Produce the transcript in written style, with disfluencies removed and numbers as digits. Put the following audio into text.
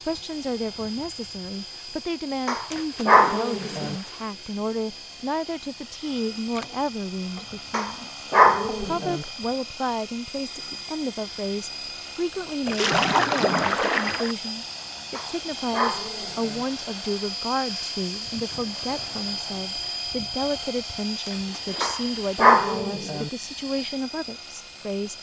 Questions are therefore necessary, but they demand infinite delicacy and tact in order neither to fatigue nor ever wound the hearer. A proverb well applied and placed at the end of a phrase frequently makes clear its conclusion. It signifies a want of due regard to, and a forgetfulness of, the delicate attentions which seem to identify us with the situation of others. Phrase,